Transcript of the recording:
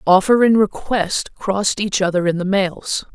Offer and request crossed each other in the mails.